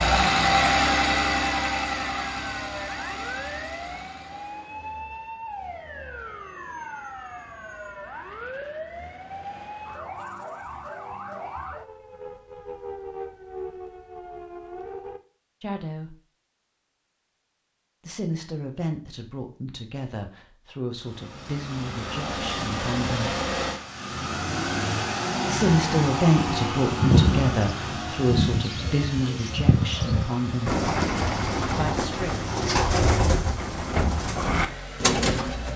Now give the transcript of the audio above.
Shadow. The sinister event that had brought them together through a sort of dismal rejection upon them. By spring.